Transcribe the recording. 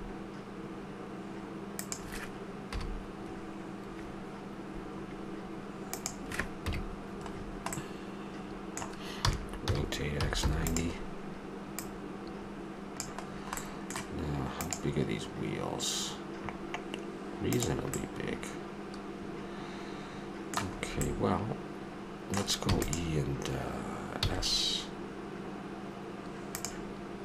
Rotate X90. Now, how big are these wheels? Reasonably big. Okay, well, let's go E and S.